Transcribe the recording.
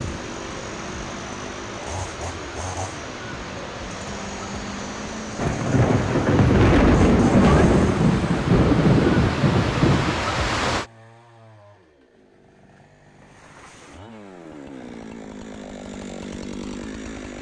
(no speech)